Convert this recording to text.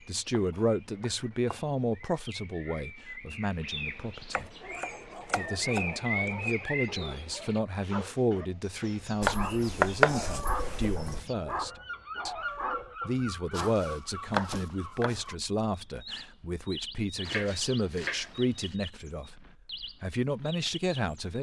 The steward wrote that this would be a far more profitable way of managing the property. At the same time, he apologised for not having forwarded the 3,000 rubles income due on the 1st. These were the words, accompanied with boisterous laughter, with which Peter Gerasimovich greeted Nekhludoff. "Have you not managed to get out of it?"